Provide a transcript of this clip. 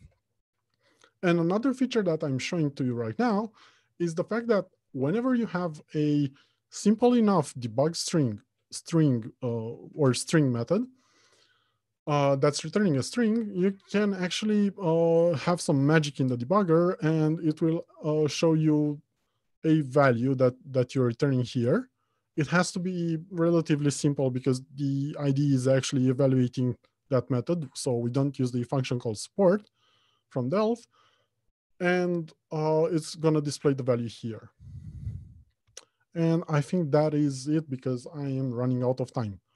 And another feature that I'm showing to you right now is the fact that whenever you have a simple enough debug string method that's returning a string, you can actually have some magic in the debugger, and it will show you a value that you're returning here. It has to be relatively simple because the IDE is actually evaluating that method. So we don't use the function called support from Delph. And it's going to display the value here. And I think that is it because I am running out of time.